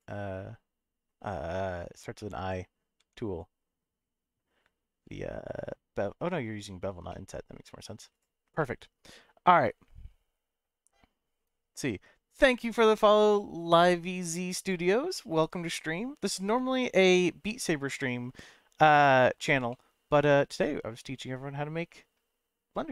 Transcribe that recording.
starts with an I tool. The oh no, you're using bevel, not inset. That makes more sense. Perfect. All right. Let's see. Thank you for the follow, LiveEZ Studios. Welcome to stream. This is normally a Beat Saber stream channel, but today I was teaching everyone how to make